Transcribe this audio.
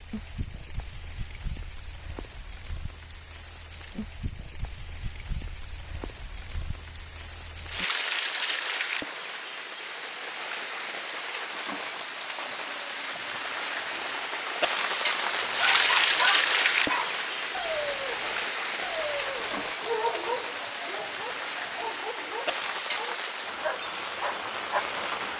(no speech)